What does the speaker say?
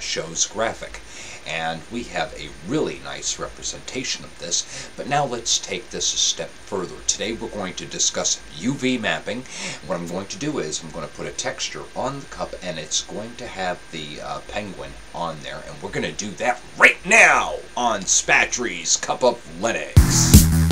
shows graphic. And we have a really nice representation of this, but now let's take this a step further. Today we're going to discuss UV mapping. What I'm going to do is I'm going to put a texture on the cup, and it's going to have the penguin on there, and we're going to do that right now on Spatry's Cup of Linux.